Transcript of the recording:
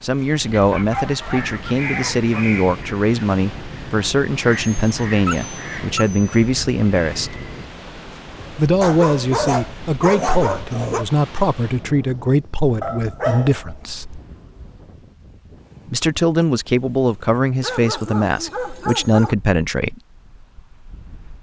Some years ago, a Methodist preacher came to the city of New York to raise money for a certain church in Pennsylvania, which had been grievously embarrassed. Vidal was, you see, a great poet, and it was not proper to treat a great poet with indifference. Mr. Tilden was capable of covering his face with a mask, which none could penetrate.